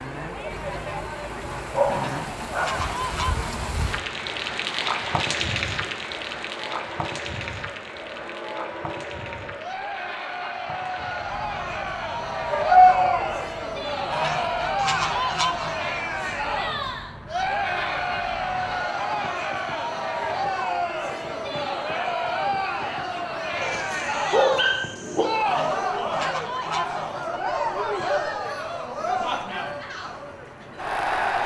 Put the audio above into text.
(no speech)